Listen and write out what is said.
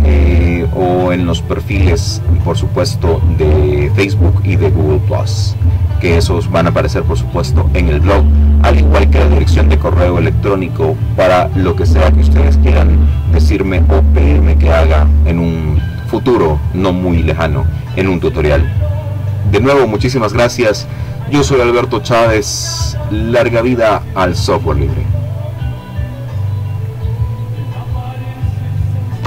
o en los perfiles, por supuesto, de Facebook y de Google+, que esos van a aparecer, por supuesto, en el blog, al igual que la dirección de correo electrónico para lo que sea que ustedes quieran decirme o pedirme que haga en un futuro no muy lejano, en un tutorial. De nuevo, muchísimas gracias. Yo soy Alberto Chávez. Larga vida al software libre.